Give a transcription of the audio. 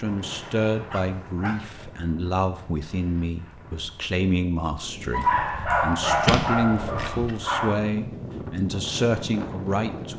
Stirred by grief and love within me, was claiming mastery and struggling for full sway and asserting a right